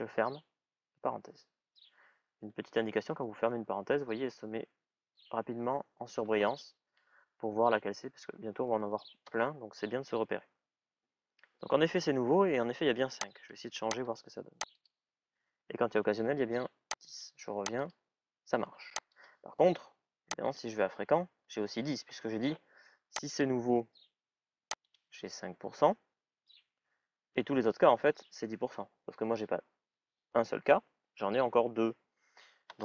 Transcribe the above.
je ferme la parenthèse. Une petite indication quand vous fermez une parenthèse, vous voyez, elle se met rapidement en surbrillance pour voir laquelle c'est, parce que bientôt on va en avoir plein, donc c'est bien de se repérer. Donc en effet c'est nouveau, et en effet il y a bien 5. Je vais essayer de changer, voir ce que ça donne. Et quand il y a occasionnel, il y a bien 10. Je reviens, ça marche. Par contre, évidemment, si je vais à fréquent, j'ai aussi 10, puisque j'ai dit, si c'est nouveau, j'ai 5%, et tous les autres cas, en fait, c'est 10%. Parce que moi, j'ai pas un seul cas, j'en ai encore 2.